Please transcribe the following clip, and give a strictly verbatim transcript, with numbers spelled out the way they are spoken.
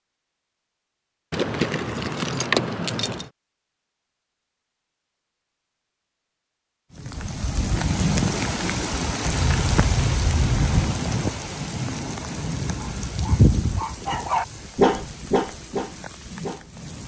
(no speech)